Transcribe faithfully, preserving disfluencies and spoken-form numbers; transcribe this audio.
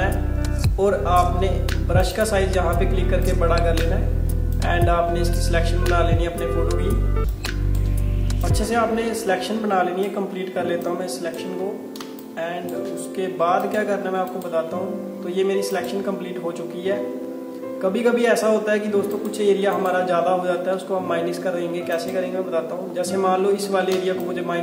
और आपने ब्रश का साइज यहाँ पे क्लिक करके बड़ा कर लेना है एंड आपने इसकी सिलेक्शन बना लेनी है अपने फोटो की। अच्छे से आपने सिलेक्शन बना लेनी है। कंप्लीट कर लेता हूँ मैं सिलेक्शन को एंड उसके बाद क्या करना है मैं आपको बताता हूँ। तो ये मेरी सिलेक्शन कंप्लीट हो चुकी है। कभी कभी ऐसा होता है कि दोस्तों कुछ एरिया हमारा ज़्यादा हो जाता है, उसको हम माइनस कर देंगे। कैसे करेंगे मैं बताता हूँ। जैसे मान लो इस वाले एरिया को मुझे माइनस